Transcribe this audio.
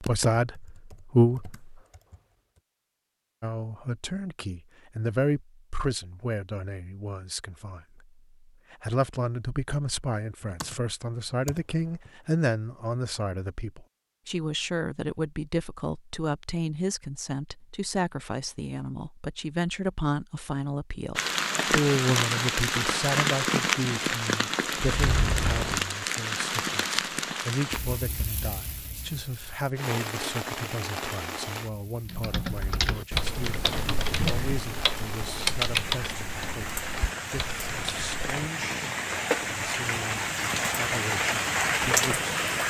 Poisad, who now a turnkey in the very prison where Darnay was confined, had left London to become a spy in France, first on the side of the king and then on the side of the people. She was sure that it would be difficult to obtain his consent to sacrifice the animal, but she ventured upon a final appeal. The women of the people sat about the Jews different as each poor victim died. Just of having made the circuit a dozen times, and while one part of my gorgeous view, for no reason, it was not a question. It was a strange, aberration,